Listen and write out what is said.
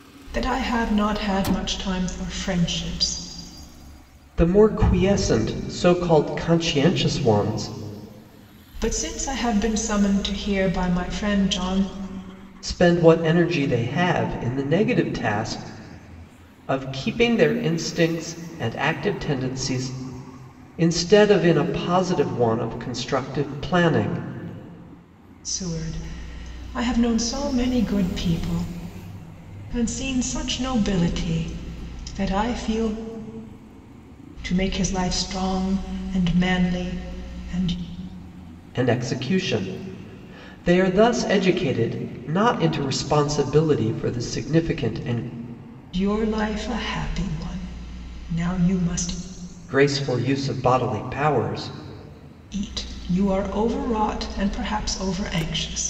that I have not had much time for friendships. The more quiescent, so-called conscientious ones. But since I have been summoned to here by my friend John, spend what energy they have in the negative task of keeping their instincts and active tendencies instead of in a positive one of constructive planning. Seward, I have known so many good people and seen such nobility that I feel to make his life strong and manly and execution. They are thus educated not into responsibility for the significant and your life a happy one. Now you must graceful use of bodily powers. Eat. You are overwrought and perhaps over-anxious.